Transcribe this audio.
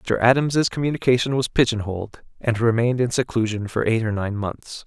Dr. Adams's communication was pigeonholed and remained in seclusion for 8 or 9 months.